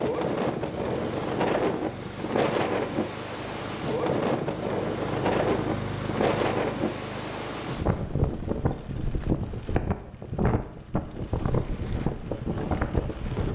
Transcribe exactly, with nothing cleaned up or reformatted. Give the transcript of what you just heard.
(no speech)